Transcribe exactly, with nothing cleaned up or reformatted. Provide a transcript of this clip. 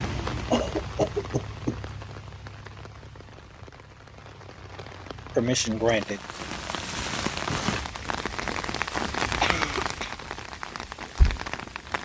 Permission granted.